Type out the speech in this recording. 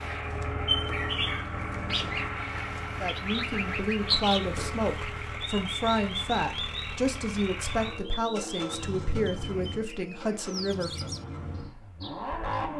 That reeking blue cloud of smoke from frying fat, just as you expect the Palisades to appear through a drifting Hudson River.